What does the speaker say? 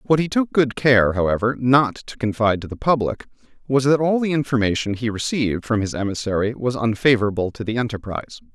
What he took good care, however, not to confide to the public was that all the information he received from his emissary was unfavorable to the enterprise.